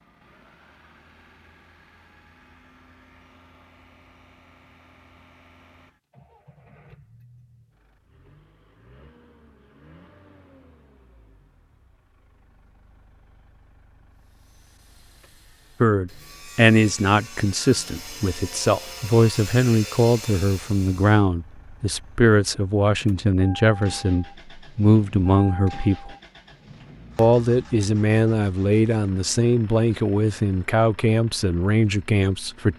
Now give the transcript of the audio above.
Bird, and is not consistent with itself. The voice of Henry called to her from the ground. The spirits of Washington and Jefferson moved among her people. Walden is a man I've laid on the same blanket with in cow camps and ranger camps for